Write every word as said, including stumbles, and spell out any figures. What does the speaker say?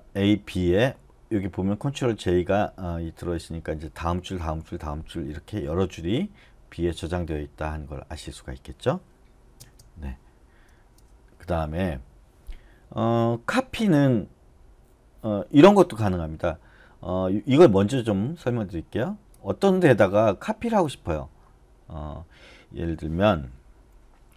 A, B에 여기 보면 컨트롤 J가 어, 들어있으니까 이제 다음 줄, 다음 줄, 다음 줄 이렇게 여러 줄이 B에 저장되어 있다 하는 걸 아실 수가 있겠죠. 네. 그 다음에 어, 카피는 어, 이런 것도 가능합니다. 어, 이걸 먼저 좀 설명드릴게요. 어떤 데다가 카피를 하고 싶어요. 어, 예를 들면